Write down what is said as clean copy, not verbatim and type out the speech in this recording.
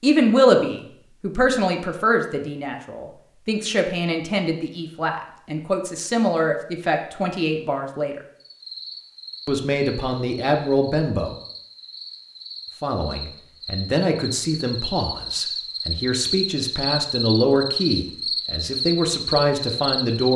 Even Willoughby, who personally prefers the D natural, thinks Chopin intended the E flat and quotes a similar effect 28 bars later. Was made upon the Admiral Benbow. Following, and then I could see them pause and hear speeches passed in a lower key, as if they were surprised to find the door